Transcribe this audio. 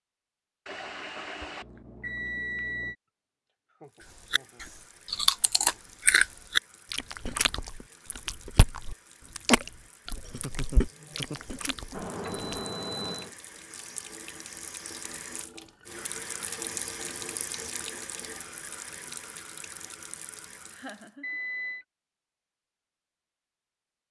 (no speech)